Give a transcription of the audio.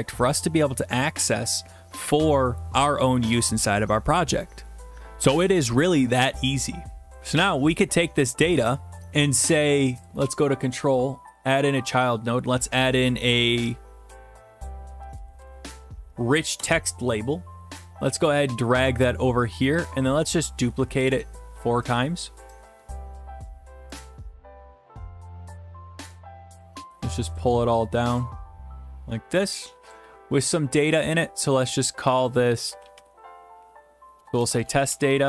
for us to be able to access for our own use inside of our project. So it is really that easy. So now we could take this data and say, let's go to control, add in a child node. Let's add in a rich text label. Let's go ahead and drag that over here, and then let's just duplicate it 4 times. Let's just pull it all down like this with some data in it. So let's just call this, we'll say test data.